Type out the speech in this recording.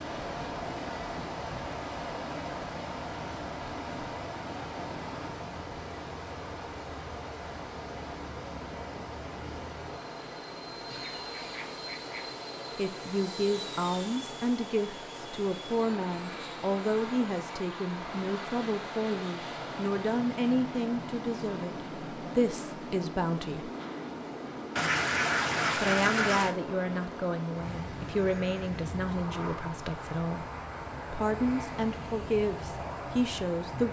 If you give alms and gifts to a poor man, although he has taken no trouble for you, nor done anything to deserve it, this is bounty. But I am glad that you are not going away, if your remaining does not injure your prospects at all. Pardons and forgives, he shows the